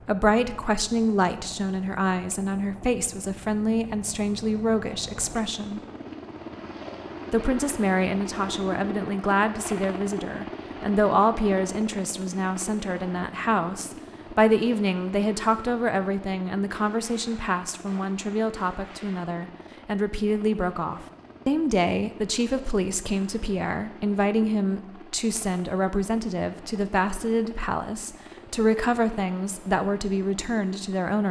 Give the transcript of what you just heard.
A bright, questioning light shone in her eyes, and on her face was a friendly and strangely roguish expression. Though Princess Mary and Natasha were evidently glad to see their visitor, and though all Pierre's interest was now centered in that house, by the evening they had talked over everything, and the conversation passed from one trivial topic to another, and repeatedly broke off. The same day, the chief of police came to Pierre, inviting him to send a representative to the faceted palace to recover things that were to be returned to their owner.